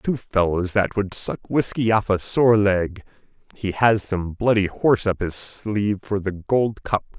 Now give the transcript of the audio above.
2 fellows that would suck whiskey off a sore leg. He has some bloody horse up his sleeve for the Gold Cup.